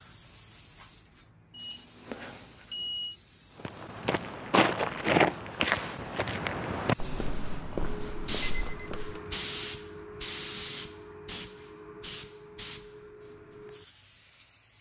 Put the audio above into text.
(no speech)